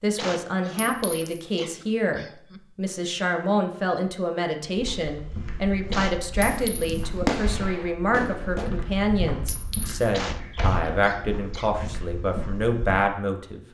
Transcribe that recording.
This was unhappily the case here. Mrs. Charmon fell into a meditation and replied abstractedly to a cursory remark of her companion's. Said, I have acted incautiously, but from no bad motive.